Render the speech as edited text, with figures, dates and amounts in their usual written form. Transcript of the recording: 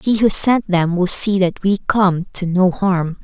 He who sent them will see that we come to no harm.